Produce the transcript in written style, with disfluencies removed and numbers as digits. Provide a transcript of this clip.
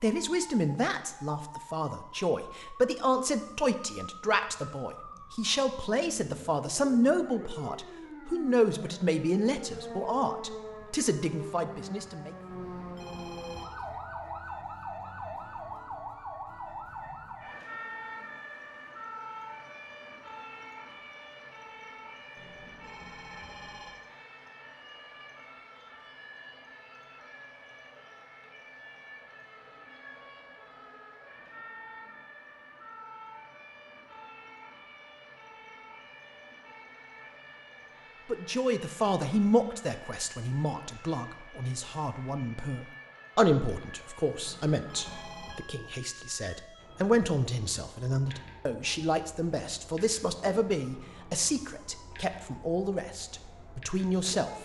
"There is wisdom in that," laughed the father, joy. But the aunt said toity and drat the boy. "He shall play," said the father, "some noble part. Who knows but it may be in letters or art? 'Tis a dignified business to make..." But Joy the father, he mocked their quest when he marked a glug on his hard-won pearl. "Unimportant, of course, I meant," the king hastily said, and went on to himself in an undertone. "Oh, she likes them best, for this must ever be a secret kept from all the rest, between yourself